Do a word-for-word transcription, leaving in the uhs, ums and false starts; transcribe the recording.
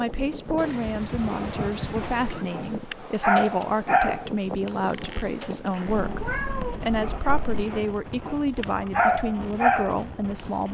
My pasteboard rams and monitors were fascinating, if a naval architect may be allowed to praise his own work, and as property they were equally divided between the little girl and the small boy.